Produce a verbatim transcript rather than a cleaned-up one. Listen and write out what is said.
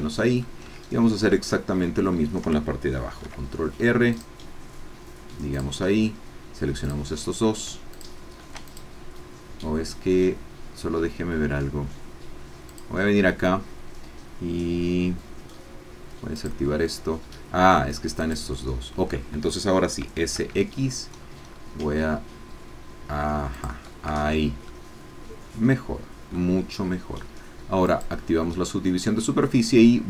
ahí. Y vamos a hacer exactamente lo mismo con la parte de abajo. Control R, digamos ahí, seleccionamos estos dos. O es que solo déjeme ver algo. Voy a venir acá y voy a desactivar esto. Ah, es que están estos dos. Ok, entonces ahora sí, S X, voy a... Ajá, ahí. Mejor, mucho mejor. Ahora activamos la subdivisión de superficie y